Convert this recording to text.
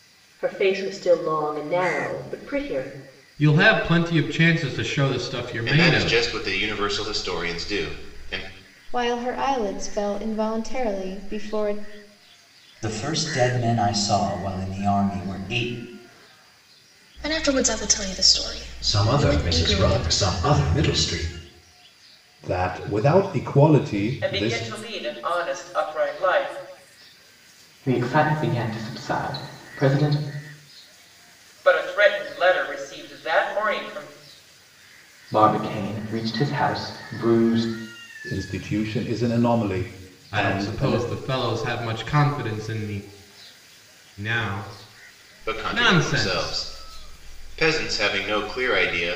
Her face was still long and narrow, but prettier. You'll have plenty of chances to show the stuff you're made of. And that is just what the universal historians do. While her eyelids fell involuntarily before... The first dead men I saw while in the army were 8. And afterwards I will tell you the story. Some other Mrs. Rugg, some other Middle Street. That without equality... And begin to lead an honest, upright life. The excitement began to subside. President... But a threatened letter received that morning from... Barbicane reached his house, bruised... This institution is an anomaly. I don't suppose the fellows have much confidence in me now. But contradict themselves. Peasants having no clear idea